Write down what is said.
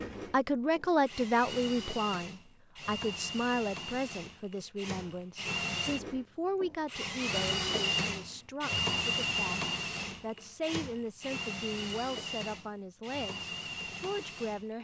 I could recollect devoutly replying, I could smile at present for this remembrance, since before we got to Edo I was struck with the fact that, save in the sense of being well set up on his legs, George Gravener